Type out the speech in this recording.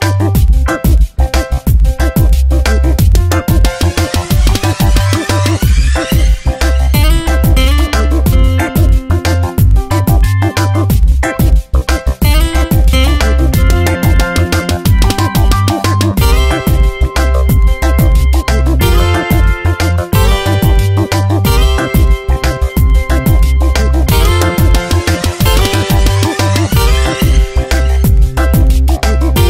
(no speech)